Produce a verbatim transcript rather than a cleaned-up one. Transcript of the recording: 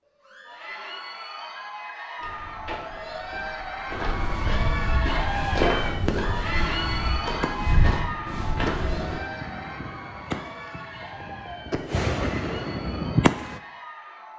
(no speech)